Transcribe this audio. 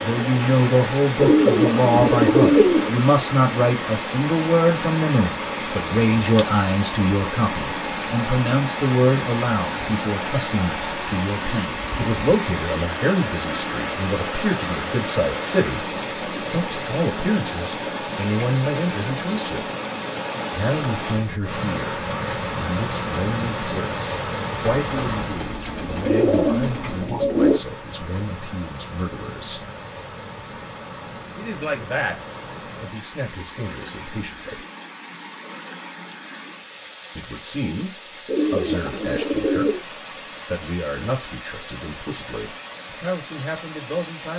though you know the whole book of the law by heart. You must not write a single word from memory, but raise your eyes to your copy and pronounce the word aloud before trusting it to your pen. It was located on a very busy street in what appeared to be a good-sized city, but to all appearances, anyone might enter who chose to. Now you find her here, in this lonely place, quietly engaged with a man who I convinced myself is one of Hume's murderers. It is like that. But he snapped his fingers impatiently. It would seem, observed Ashton-Kirk, that we are not to be trusted implicitly. Piracy happened a dozen times